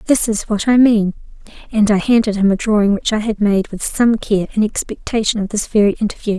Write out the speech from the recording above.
This is what I mean." And I handed him a drawing which I had made with some care in expectation of this very interview.